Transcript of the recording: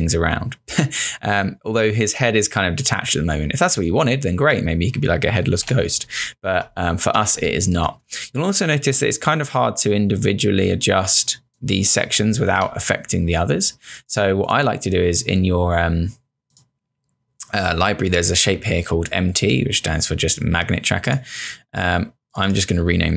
things around. Although his head is kind of detached at the moment. If that's what you wanted, then great. Maybe he could be like a headless ghost. But for us, it is not. You'll also notice that it's kind of hard to individually adjust these sections without affecting the others. So what I like to do is in your library, there's a shape here called MT, which stands for just magnet tracker. I'm just going to rename